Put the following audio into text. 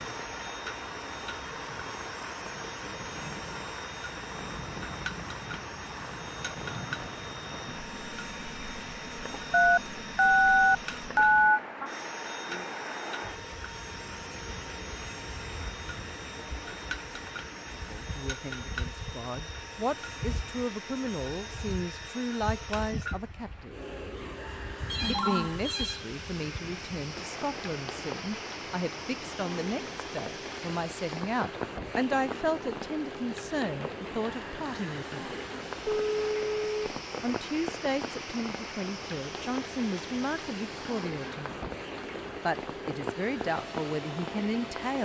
To a Hendigan squad, what is true of a criminal seems true likewise of a captive. It being necessary for me to return to Scotland soon, I had fixed on the next day for my setting out, and I felt a tender concern at the thought of parting with him. On Tuesday, September the 23rd, Johnson was remarkably cordial to me, but it is very doubtful whether he can entail